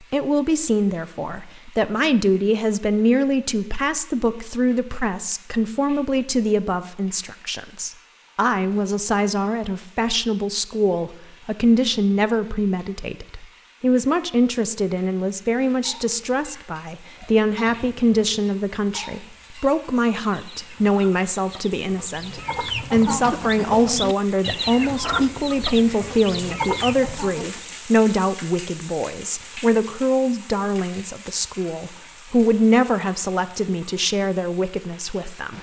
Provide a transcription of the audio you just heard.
It will be seen, therefore, that my duty has been merely to pass the book through the press conformably to the above instructions. I was a sizar at a fashionable school, a condition never premeditated. He was much interested in and was very much distressed by the unhappy condition of the country. Broke my heart, knowing myself to be innocent, and suffering also under the almost equally painful feeling that the other three, no doubt wicked boys, were the cruel darlings of the school, who would never have selected me to share their wickedness with them.